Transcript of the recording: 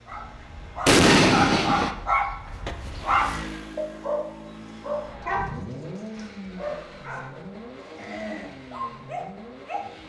(no speech)